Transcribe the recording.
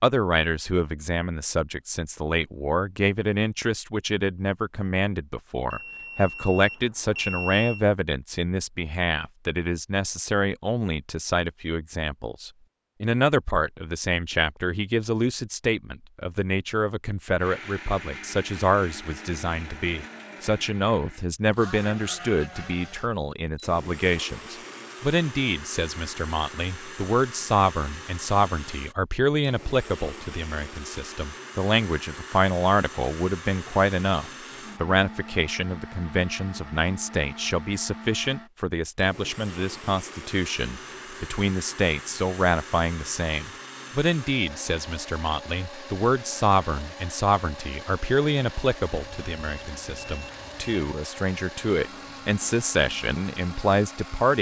Other writers who have examined the subject since the late war gave it an interest which it had never commanded before, have collected such an array of evidence in this behalf that it is necessary only to cite a few examples. In another part of the same chapter he gives a lucid statement of the nature of a confederate republic such as ours was designed to be. Such an oath has never been understood to be eternal in its obligations. But indeed, says Mr. Motley, the words sovereign and sovereignty are purely inapplicable to the American system. The language of the final article would have been quite enough. The ratification of the conventions of 9 states shall be sufficient for the establishment of this Constitution between the states so ratifying the same. But indeed, says Mr. Motley, the words sovereign and sovereignty are purely inapplicable to the American system. 2. A stranger to it, and secession implies departing